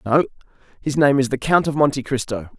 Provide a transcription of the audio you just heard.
No, his name is the Count of Monte Cristo.